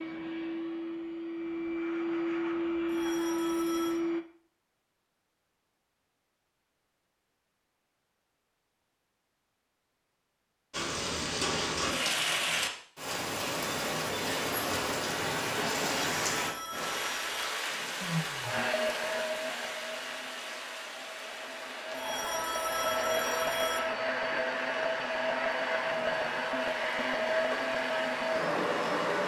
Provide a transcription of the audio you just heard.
(no speech)